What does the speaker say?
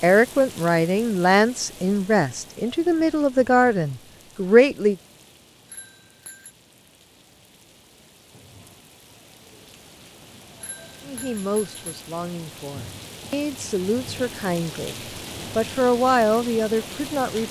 Eric went riding, lance in rest, into the middle of the garden, greatly he most was longing for. Maid salutes her kindly, but for a while the other could not reply.